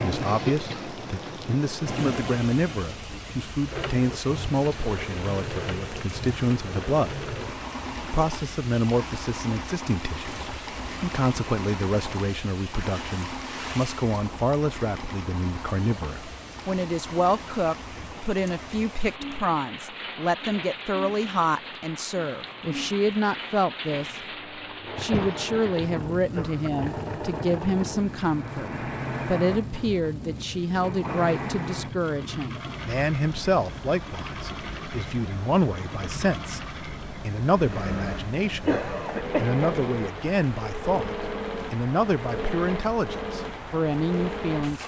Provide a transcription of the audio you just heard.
It is obvious that in the system of the graminivora, whose food contains so small a portion relatively of the constituents of the blood, the process of metamorphosis in existing tissues, and consequently the restoration or reproduction, must go on far less rapidly than in the carnivora. When it is well cooked, put in a few picked prawns, let them get thoroughly hot, and serve. If she had not felt this, she would surely have written to him to give him some comfort, but it appeared that she held it right to discourage him. Man himself, likewise, is viewed in one way by sense, in another by imagination, in another way again by thought, in another by pure intelligence. For any new feelings